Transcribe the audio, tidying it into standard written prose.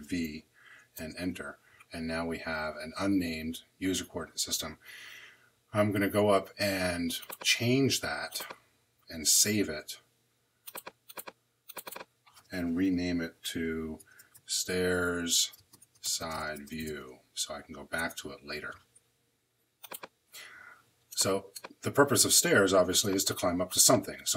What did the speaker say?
V and enter. And now we have an unnamed user coordinate system. I'm going to go up and change that and save it and rename it to stairs side view so I can go back to it later. So the purpose of stairs obviously is to climb up to something. So